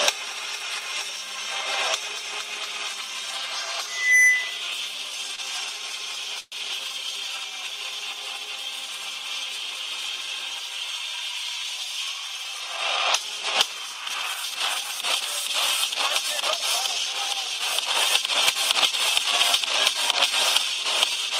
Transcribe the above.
(no speech)